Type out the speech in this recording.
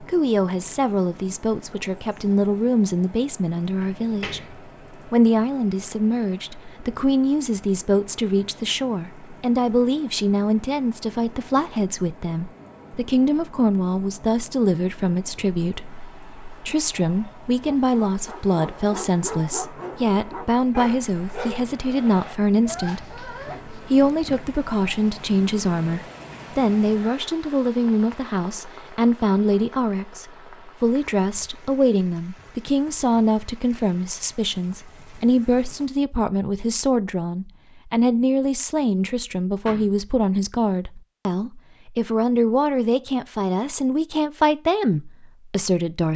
Coo ee oh has several of these boats which are kept in little rooms in the basement under our village. When the island is submerged, the Queen uses these boats to reach the shore, and I believe she now intends to fight the Flatheads with them." The kingdom of Cornwall was thus delivered from its tribute. Tristram, weakened by loss of blood, fell senseless, yet, bound by his oath, he hesitated not for an instant. He only took the precaution to change his armor. Then they rushed into the living room of the house, and found Lady Aurex, fully dressed, awaiting them. The king saw enough to confirm his suspicions, and he burst into the apartment with his sword drawn, and had nearly slain Tristram before he was put on his guard. "Well, if we're under water they can't fight us, and we can't fight them," asserted Darcy.